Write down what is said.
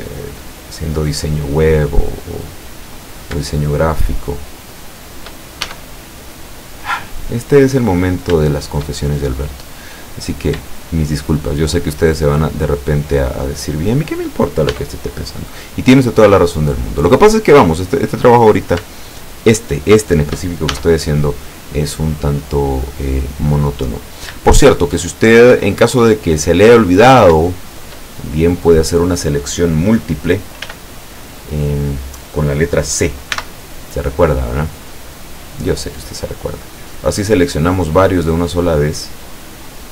haciendo diseño web o diseño gráfico. Este es el momento de las confesiones de Alberto, así que mis disculpas. Yo sé que ustedes se van de repente a decir, bien, ¿a mí qué me importa lo que esté pensando? Y tienes toda la razón del mundo. Lo que pasa es que vamos, este trabajo ahorita, este en específico que estoy haciendo, es un tanto monótono. Por cierto, que si usted, en caso de que se le haya olvidado, bien puede hacer una selección múltiple con la letra C. ¿Se recuerda, verdad? Yo sé que usted se recuerda. Así seleccionamos varios de una sola vez